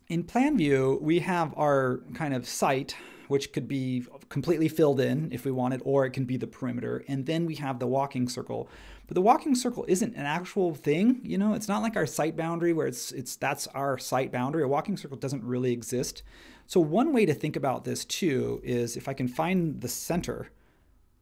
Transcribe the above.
In plan view, we have our kind of site, which could be completely filled in if we wanted, or it can be the perimeter. And then we have the walking circle. But the walking circle isn't an actual thing, you know, it's not like our site boundary where that's our site boundary. A walking circle doesn't really exist. So one way to think about this too is if I can find the center